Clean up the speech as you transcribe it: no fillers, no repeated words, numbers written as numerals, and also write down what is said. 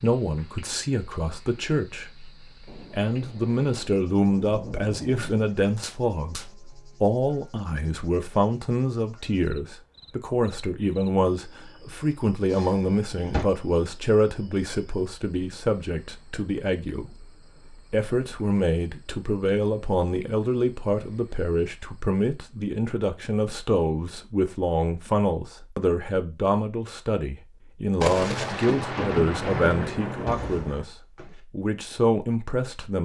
No one could see across the church, and the minister loomed up as if in a dense fog. All eyes were fountains of tears. The chorister even was frequently among the missing, but was charitably supposed to be subject to the ague. Efforts were made to prevail upon the elderly part of the parish to permit the introduction of stoves with long funnels. Another hebdomadal study, in large gilt letters of antique awkwardness, which so impressed them